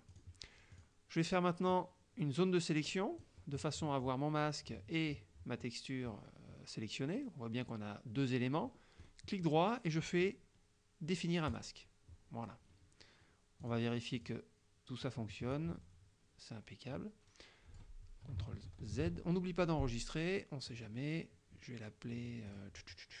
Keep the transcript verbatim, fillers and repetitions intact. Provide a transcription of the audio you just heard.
Je vais faire maintenant une zone de sélection, de façon à avoir mon masque et ma texture euh, sélectionnée. On voit bien qu'on a deux éléments. Clic droit et je fais définir un masque. Voilà. On va vérifier que tout ça fonctionne. C'est impeccable. contrôle Z. On n'oublie pas d'enregistrer. On ne sait jamais. Je vais l'appeler... Euh,